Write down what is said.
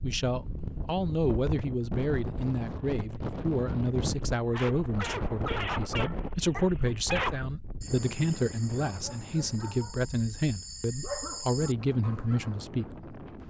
We shall all know whether he was buried in that grave before another 6 hours are over, Mr. Quarterpage," he said. Mr. Quarterpage set down the decanter and glass, and hastened to give Bretton his hand, who had already given him permission to speak.